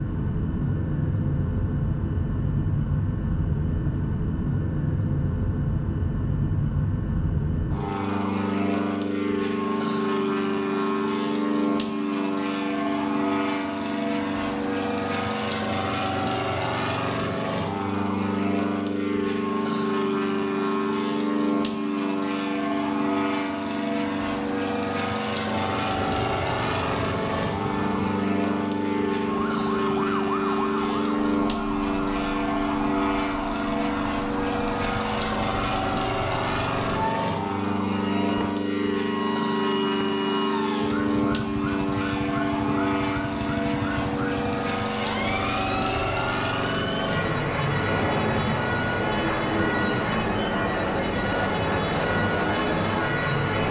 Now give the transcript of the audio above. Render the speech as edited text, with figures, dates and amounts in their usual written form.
(no speech)